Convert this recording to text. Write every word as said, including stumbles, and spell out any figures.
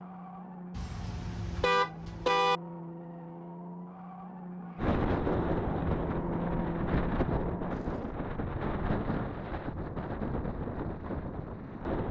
(no speech)